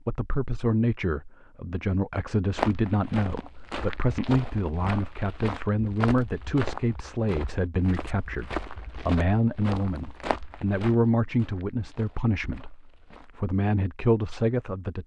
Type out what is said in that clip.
What the purpose or nature of the general exodus we did not know, but presently through the line of captives ran the rumor that 2 escaped slaves had been recaptured, a man and a woman, and that we were marching to witness their punishment. For the man had killed Segeth of the